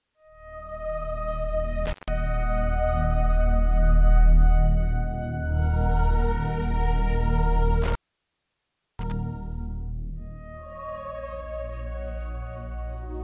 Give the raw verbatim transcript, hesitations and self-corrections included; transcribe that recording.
(no speech)